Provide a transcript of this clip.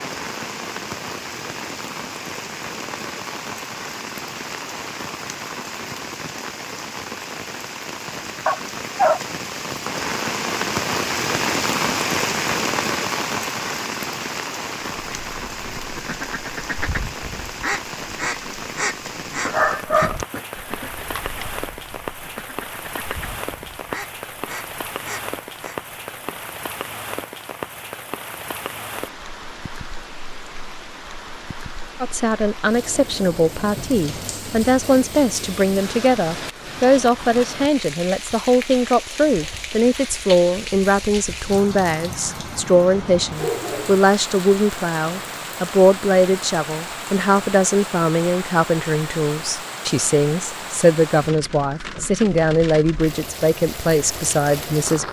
Cuts out an unexceptionable partie and does one's best to bring them together, goes off at a tangent and lets the whole thing drop through. Beneath its floor, in wrappings of torn bags, straw and hessian, were lashed a wooden plough, a broad-bladed shovel, and half a dozen farming and carpentering tools. "She sings," said the governor's wife, sitting down in Lady Bridget's vacant place beside Mrs.